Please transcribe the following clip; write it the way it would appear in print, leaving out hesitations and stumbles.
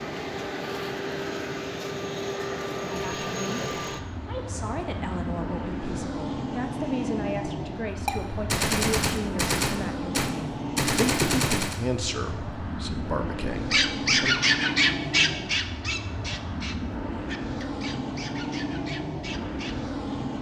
I'm sorry that Eleanor won't be peaceable. That's the reason I asked her to Grace to appoint a committee of juniors to that campaign. Answer, said Barbicane.